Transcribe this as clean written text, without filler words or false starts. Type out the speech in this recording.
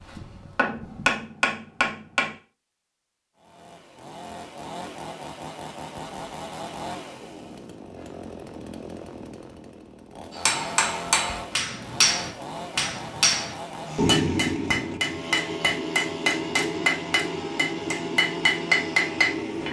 (no speech)